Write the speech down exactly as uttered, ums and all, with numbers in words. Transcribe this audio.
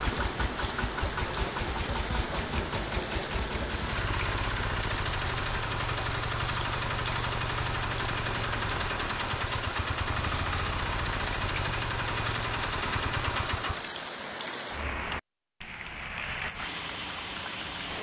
(no speech)